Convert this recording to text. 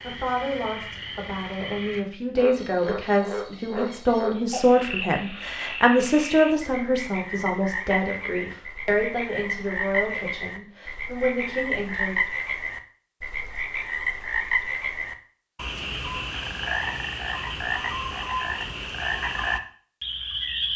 Her father lost a battle only a few days ago because you had stolen his sword from him, and the sister of the sun herself is almost dead of grief. They carried them into the royal kitchen, and when the king entered,